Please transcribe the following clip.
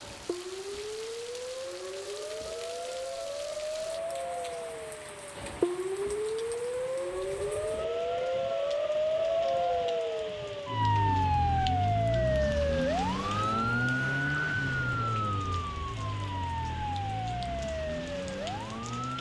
(no speech)